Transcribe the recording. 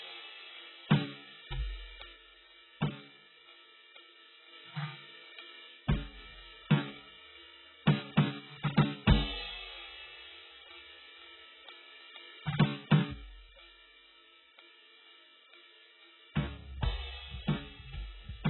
(no speech)